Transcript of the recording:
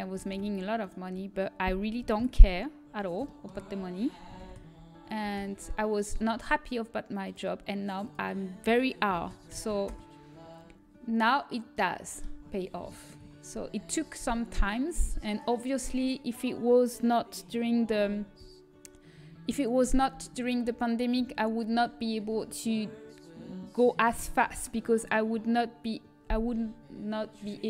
I was making a lot of money, but I really don't care at all about the money. And I was not happy about my job, and now I'm very so now it does pay off. So it took some time, and obviously if it was not during the pandemic, I would not be able to go as fast, because I would not be able